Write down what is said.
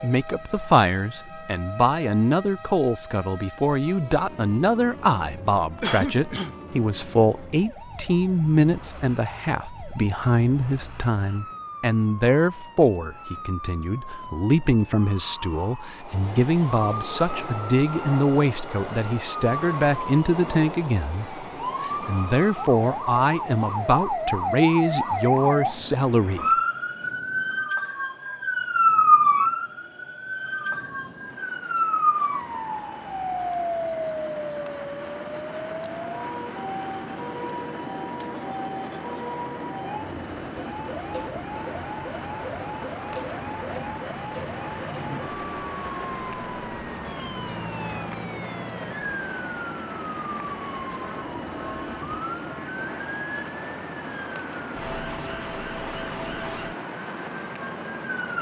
Make up the fires, and buy another coal scuttle before you dot another I, Bob Cratchit." He was full 18 minutes and a half behind his time. "And therefore," he continued, leaping from his stool, and giving Bob such a dig in the waistcoat that he staggered back into the tank again, "and therefore I am about to raise your salary."